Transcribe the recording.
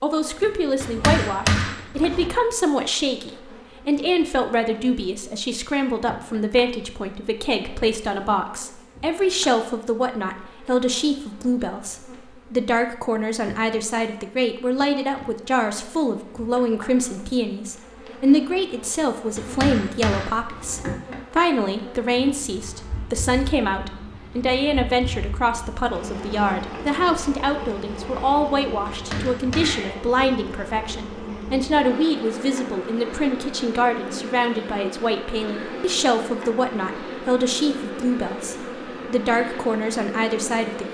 Although scrupulously whitewashed, it had become somewhat shaky, and Anne felt rather dubious as she scrambled up from the vantage point of a keg placed on a box. Every shelf of the whatnot held a sheaf of bluebells. The dark corners on either side of the grate were lighted up with jars full of glowing crimson peonies, and the grate itself was aflame with yellow poppies. Finally, the rain ceased, the sun came out, and Diana ventured across the puddles of the yard. The house and outbuildings were all whitewashed to a condition of blinding perfection, and not a weed was visible in the prim kitchen garden surrounded by its white paling. The shelf of the whatnot held a sheaf of bluebells. The dark corners on either side of the